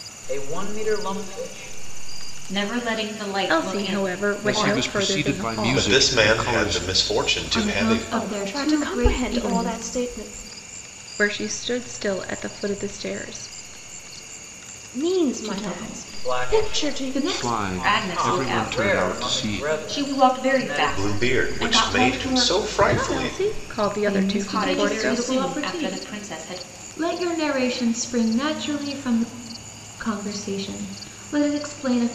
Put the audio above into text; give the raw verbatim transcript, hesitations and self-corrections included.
A one-meter lumpfish. Never letting the light Elsie, however, went no further than the hall. But this man had the misfortune to have a... Of their try to comprehend all that statement. Where she stood still at the foot of the stairs. Means, my heavens. Picture to the next one. Agnes looked out. Turned out to see. She walked very fast. Blue beard, which made him so frightfully. Elsie called the other two from the corridors after the princess had... Let your narration spring naturally from the conversation. Let it explain a